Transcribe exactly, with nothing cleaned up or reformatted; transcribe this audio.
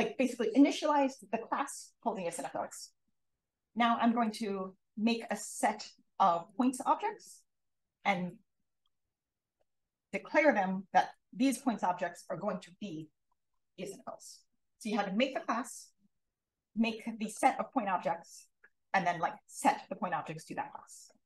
like basically initialize the class holding S N F nodes. Now I'm going to make a set of points objects and declare them that these points objects are going to be E S N Fs. So you have to make the class, make the set of point objects, and then like set the point objects to that class.